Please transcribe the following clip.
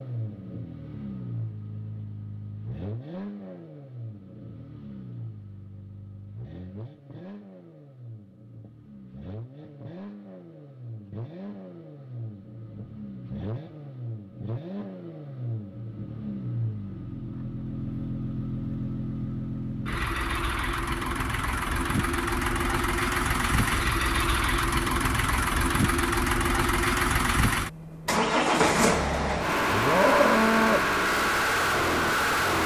(no speech)